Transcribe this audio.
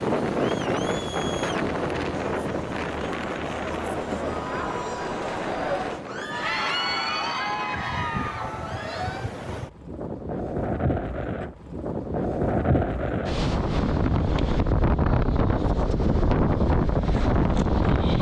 (no speech)